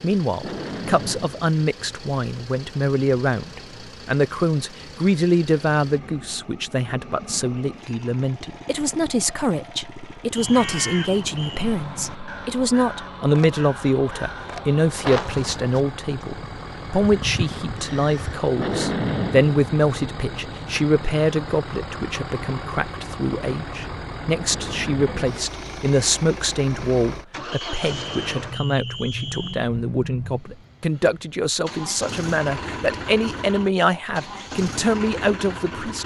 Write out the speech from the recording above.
Meanwhile, cups of unmixed wine went merrily around, and the crones greedily devoured the goose which they had but so lately lamented. It was not his courage, it was not his engaging appearance, it was not... On the middle of the altar, Enothea placed an old table, upon which she heaped live coals. Then with melted pitch she repaired a goblet which had become cracked through age. Next she replaced, in the smoke-stained wall, a peg which had come out when she took down the wooden goblet. Conducted yourself in such a manner that any enemy I have can turn me out of the priesthood.